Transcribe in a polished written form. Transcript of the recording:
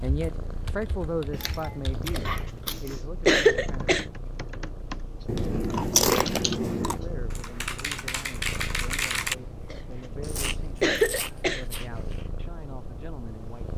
And yet, frightful though this spot may be, it is looked at as kind of clear for them to leave the island when the veil was taken over the galley, shying off a gentleman in white.